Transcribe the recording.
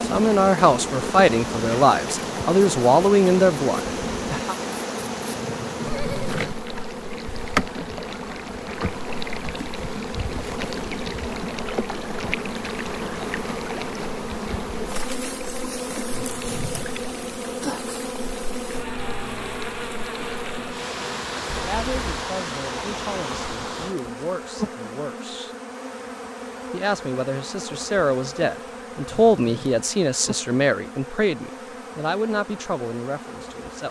Some in our house were fighting for their lives, others wallowing in their blood. Worse and worse. He asked me whether his sister Sarah was dead, and told me he had seen his sister Mary, and prayed me that I would not be troubled in reference to himself.